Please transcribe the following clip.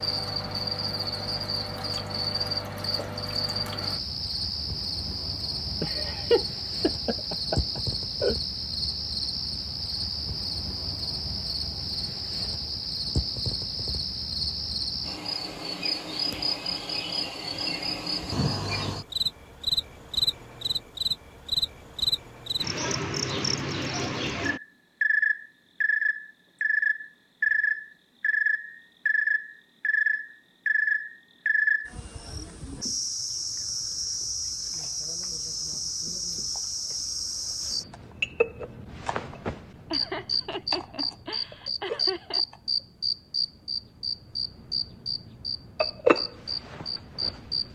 (no speech)